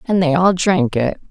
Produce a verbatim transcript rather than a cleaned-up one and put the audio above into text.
and they all drank it.